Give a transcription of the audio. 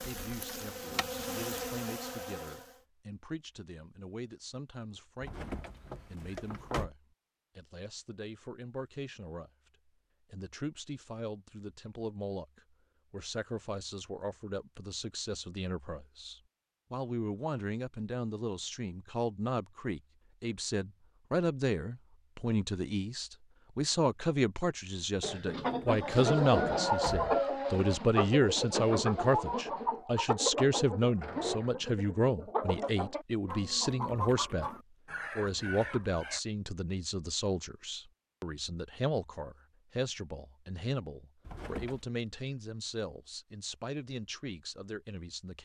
used afterwards to get his playmates together and preach to them in a way that sometimes frightened them and made them cry. At last the day for embarkation arrived, and the troops defiled through the temple of Moloch, where sacrifices were offered up for the success of the enterprise. While we were wandering up and down the little stream called Knob Creek, Abe said, "Right up there," pointing to the east, "we saw a covey of partridges yesterday." "Why, Cousin Malchus," he said, "though it is but a year since I was in Carthage, I should scarce have known you, so much have you grown." When he ate, it would be sitting on horseback, or as he walked about seeing to the needs of the soldiers. The reason that Hamilcar, Hasdrubal, and Hannibal were able to maintain themselves in spite of the intrigues of their enemies in the